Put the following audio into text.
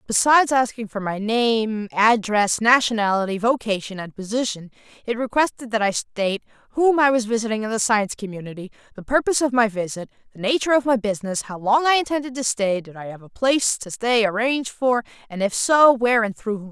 Besides asking for my name, address, nationality, vocation, and position, it requested that I state whom I was visiting in the science community, the purpose of my visit, the nature of my business, how long I intended to stay, did I have a place to stay arranged for, and if so, where and through whom.